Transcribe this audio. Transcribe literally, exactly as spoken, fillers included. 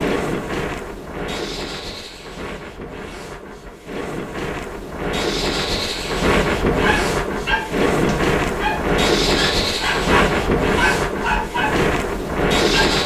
(no speech)